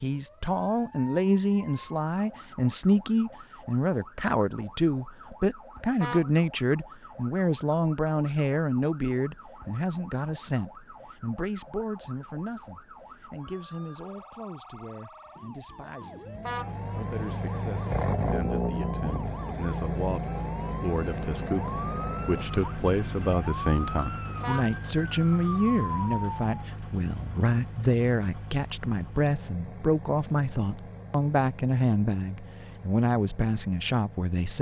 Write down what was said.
He's tall and lazy and sly and sneaky and rather cowardly, too, but kind of good-natured, and wears long brown hair and no beard, and hasn't got a cent. And Brace boards him for nothing, and gives him his old clothes to wear, and despises him. No better success attended the attempt in Nezawab, Lord of Tezcuco, which took place about the same time. You might search him a year and never find... Well, right there I catched my breath and broke off my thought, long back in a handbag, and when I was passing a shop where they